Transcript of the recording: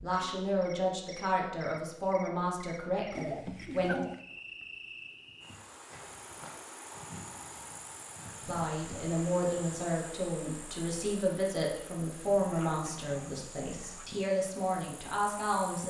Lacheneur judged the character of his former master correctly when replied in a more than reserved tone to receive a visit from the former master of this place here this morning to ask alms